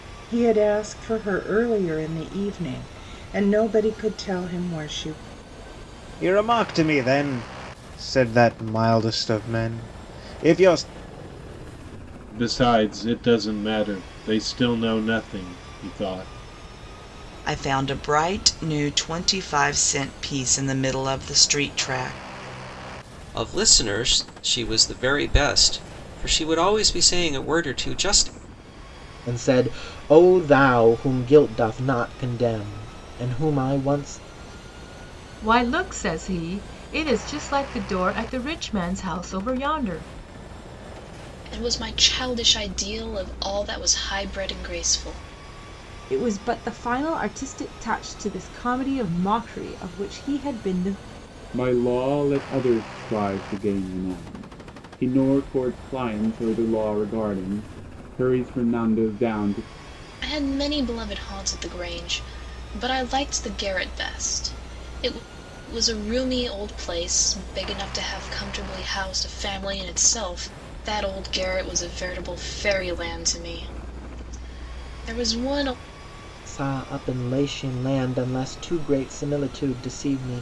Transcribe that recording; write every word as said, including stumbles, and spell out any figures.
He had asked for her earlier in the evening, and nobody could tell him where she was. "You remark to me, then," said that mildest of men, "if you're... Besides, it doesn't matter. They still know nothing," he thought. I found a bright, new twenty-five cent piece in the middle of the street track. Of listeners, she was the very best, for she would always be saying a word or two just... and said, "O thou whom guilt doth not condemn, and whom I once..." "Why, look," says he, "it is just like the door at the rich man's house over yonder." It was my childish ideal of all that was high-bred and graceful. It was but the final artistic touch to this comedy of mockery of which he had been the... "My law let others strive to gain renown. He nor towards clients or the law regarding, hurries Fernando down to..." I had many beloved haunts at the Grange, but I liked the garret best. It was a roomy old place, big enough to have comfortably housed a family in itself. That old garret was a veritable fairyland to me. There was one... saw up in Latian land unless too great similitude deceive me.